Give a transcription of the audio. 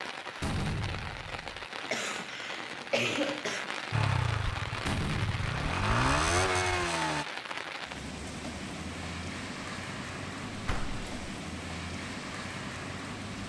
(no speech)